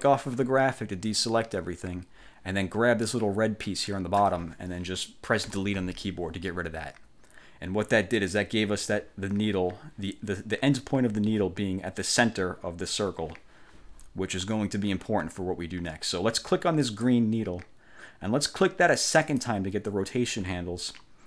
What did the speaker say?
off of the graphic to deselect everything, and then grab this little red piece here on the bottom, and then just press delete on the keyboard to get rid of that. And what that did is that gave us the needle, the end point of the needle being at the center of the circle, which is going to be important for what we do next. So let's click on this green needle, and let's click that a second time to get the rotation handles.